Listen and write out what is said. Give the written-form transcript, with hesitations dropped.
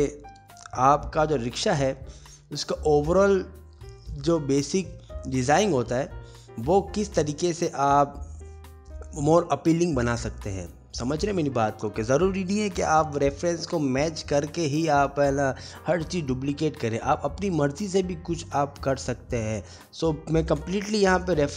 आपका जो रिक्शा है उसका ओवरऑल जो बेसिक डिज़ाइन होता है वो किस तरीके से आप मोर अपीलिंग बना सकते हैं। समझ रहे मेरी बात को, कि ज़रूरी नहीं है कि आप रेफरेंस को मैच करके ही आप है ना हर चीज़ डुप्लीकेट करें, आप अपनी मर्ज़ी से भी कुछ आप कर सकते हैं। सो मैं कम्प्लीटली यहाँ पे